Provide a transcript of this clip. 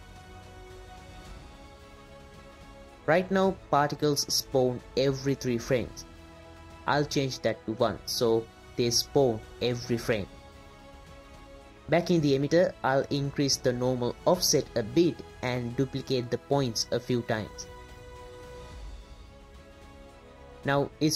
Right now particles spawn every 3 frames. I'll change that to 1 so they spawn every frame. Back in the emitter, I'll increase the normal offset a bit and duplicate the points a few times. Now it's